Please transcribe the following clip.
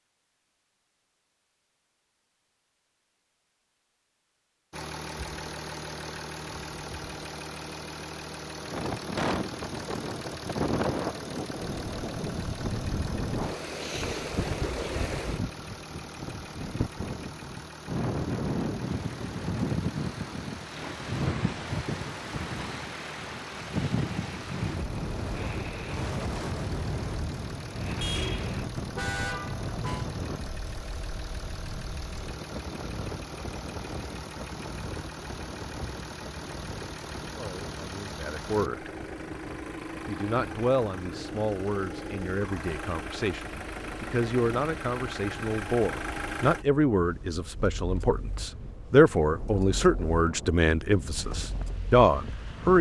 Word. You do not dwell on these small words in your everyday conversation, because you are not a conversational bore. Not every word is of special importance. Therefore, only certain words demand emphasis. Dog,